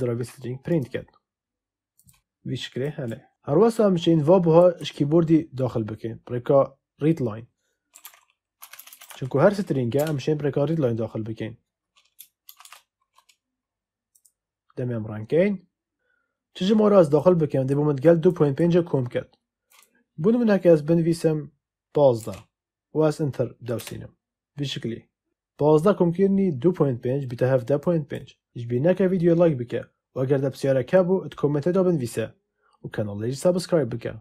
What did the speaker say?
درابي سترينج برينت كات ويش كري هلا هروسا مشين فابها اش كيبوردي داخل بكين بريكا ريد لاين چونكو هر سترينجا مشين بريكا ريد لاين داخل بكين دمي رانكين تجي مراز داخل بكين دي بومد قال 2.5 كوم كات بون من هكا از بنفيسم 12 واس انتر دوسينم بشكلي 12 كومكيرني 2.5 بتهف 2.5 جبيناك فيديو لايك بك واگر ده بسيارة كابو اتكومنت دا بنفيسه وكانال ليش سابسكرايب بك